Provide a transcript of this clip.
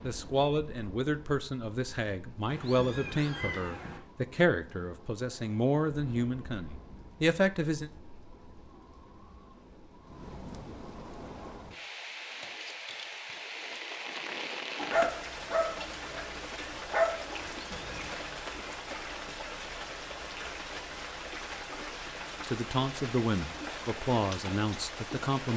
the squalid and withered person of this hag might well have obtained for her the character of possessing more than human cunning. The effect of his to the taunts of the women, applause announced that the compliment